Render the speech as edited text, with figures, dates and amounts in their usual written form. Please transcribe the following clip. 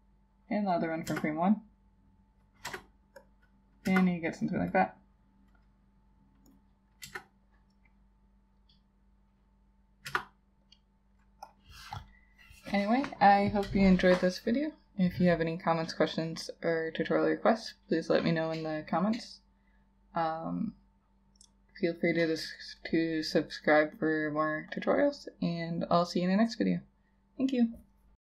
And the other one for frame 1. And you get something like that. Anyway, I hope you enjoyed this video. If you have any comments, questions, or tutorial requests, please let me know in the comments. Feel free to subscribe for more tutorials, and I'll see you in the next video. Thank you.